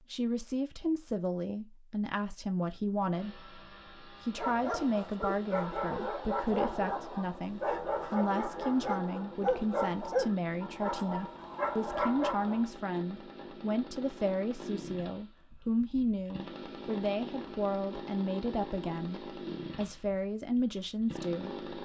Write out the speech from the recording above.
She received him civilly, and asked him what he wanted. He tried to make a bargain with her, but could effect nothing, unless King Charming would consent to marry Troutina. This King Charming's friend went to the fairy Soussio, whom he knew, for they had quarrelled and made it up again, as fairies and magicians do.